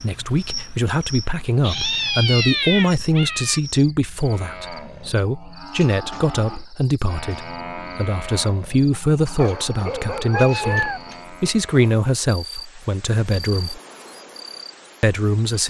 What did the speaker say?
Next week we shall have to be packing up, and there'll be all my things to see to before that. So Jeanette got up and departed, and after some few further thoughts about Captain Bellfield, Mrs. Greenow herself went to her bedroom. Bedrooms are